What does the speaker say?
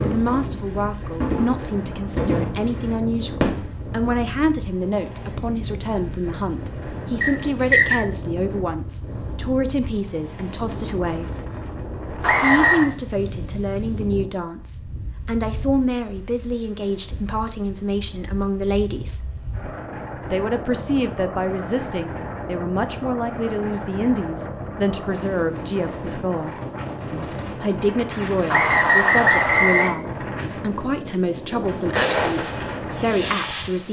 The masterful rascal did not seem to consider it anything unusual, and when I handed him the note upon his return from the hunt, he simply read it carelessly over once, tore it in pieces, and tossed it away. The evening was devoted to learning the new dance, and I saw Mary busily engaged in imparting information among the ladies. They would have perceived that by resisting, they were much more likely to lose the Indies than to preserve Guipuscoa. Her dignity royal was subject to alarms, and quite her most troublesome attribute, very apt to receive